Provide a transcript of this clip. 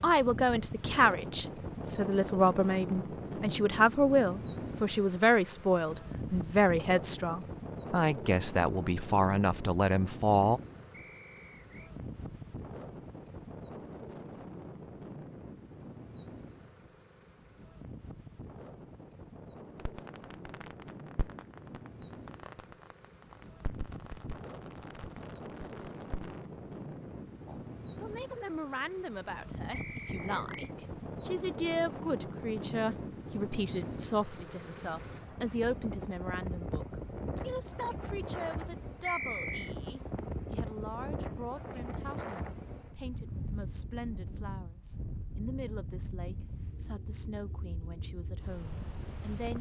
"I will go into the carriage," said the little robber maiden, and she would have her will, for she was very spoiled and very headstrong. "I guess that will be far enough to let him fall." We'll make a memorandum about her, if you like. She's a dear, good creature," he repeated softly to himself as he opened his memorandum book. "Do you spell creature with a double E?" He had a large, broad-brimmed hat on, painted with the most splendid flowers. In the middle of this lake sat the Snow Queen when she was at home, and then